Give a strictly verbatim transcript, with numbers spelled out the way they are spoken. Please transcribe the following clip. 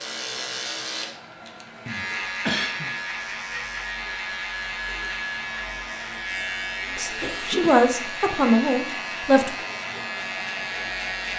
She was, upon the whole, left